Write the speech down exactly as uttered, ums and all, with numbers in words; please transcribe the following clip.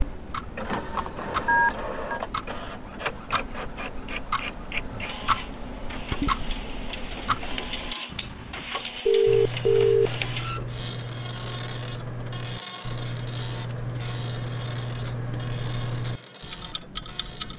(no speech)